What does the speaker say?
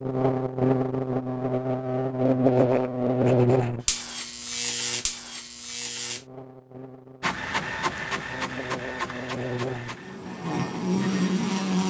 (no speech)